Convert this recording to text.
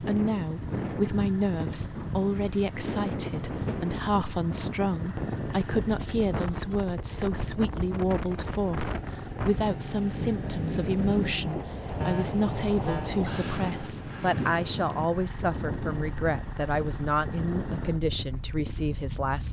And now, with my nerves already excited and half unstrung, I could not hear those words so sweetly warbled forth, without some symptoms of emotion I was not able to suppress. But I shall always suffer from regret that I was not in a condition to receive his last